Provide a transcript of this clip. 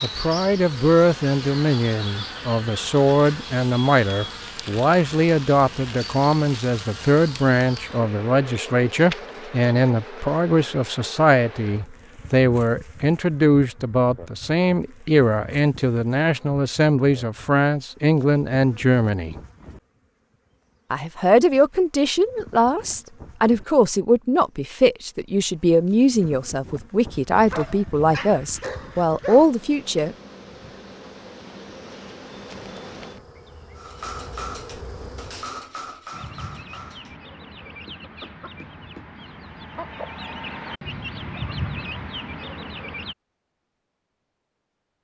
The pride of birth and dominion of the sword and the mitre wisely adopted the Commons as the third branch of the legislature, and in the progress of society they were introduced about the same era into the national assemblies of France, England, and Germany. I have heard of your condition at last, and of course it would not be fit that you should be amusing yourself with wicked, idle people like us, while all the future...